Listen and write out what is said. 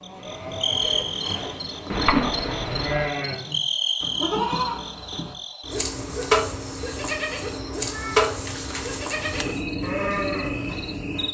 (no speech)